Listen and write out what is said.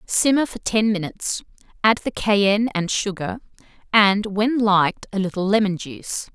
Simmer for 10 minutes. Add the cayenne and sugar, and when liked, a little lemon juice.